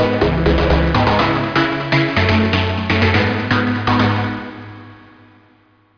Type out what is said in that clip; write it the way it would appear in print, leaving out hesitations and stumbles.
(no speech)